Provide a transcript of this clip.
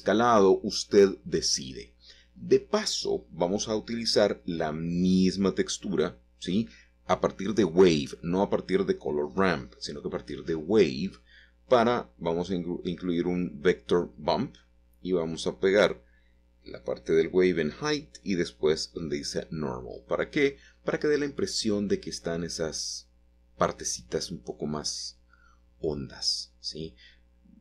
escalado, usted decide. De paso, vamos a utilizar la misma textura, ¿sí? A partir de Wave, no a partir de Color Ramp, sino que a partir de Wave, vamos a incluir un Vector Bump y vamos a pegar la parte del Wave en Height y después donde dice Normal. ¿Para qué? Para que dé la impresión de que están esas partecitas un poco más hondas, ¿sí?